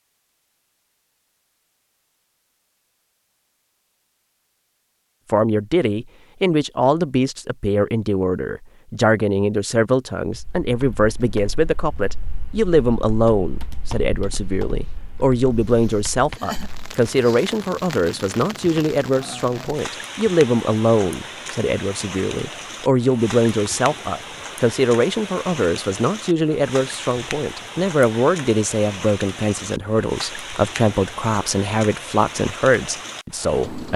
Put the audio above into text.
Form your ditty, in which all the beasts appear in due order, jargoning into several tongues, and every verse begins with the couplet, "You leave 'em alone," said Edward severely, "or you'll be blowing yourself up." Consideration for others was not usually Edward's strong point. "You leave 'em alone," said Edward severely, "or you'll be blowing yourself up." Consideration for others was not usually Edward's strong point. Never a word did he say of broken fences and hurdles, of trampled crops and harried flocks and herds. So,